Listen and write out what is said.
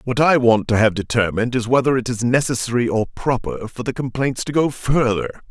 What I want to have determined is whether it is necessary or proper for the complaints to go further.